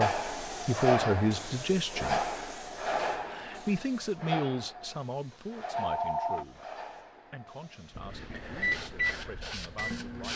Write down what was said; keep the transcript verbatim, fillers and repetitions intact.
if alter his digestion. Methinks at meals some odd thoughts might intrude, and conscience ask me grievous question about the right